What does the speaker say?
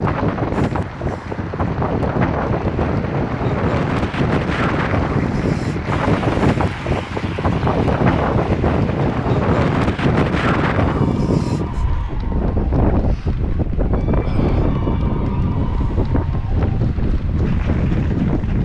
(no speech)